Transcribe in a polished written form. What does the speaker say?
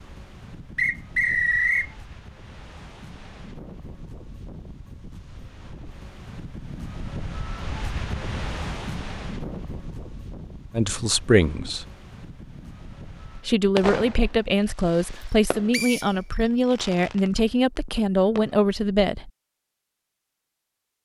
Plentiful Springs. She deliberately picked up Anne's clothes, placed them neatly on a prim yellow chair, and then taking up the candle, went over to the bed.